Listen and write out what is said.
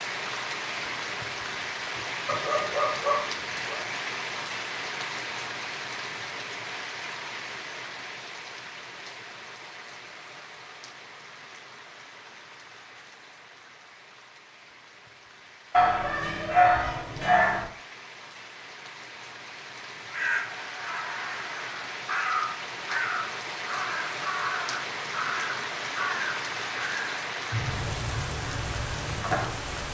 (no speech)